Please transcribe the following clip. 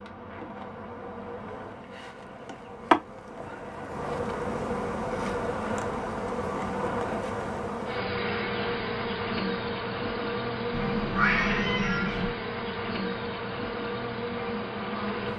(no speech)